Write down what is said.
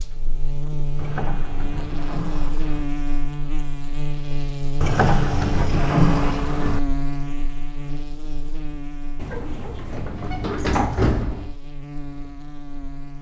(no speech)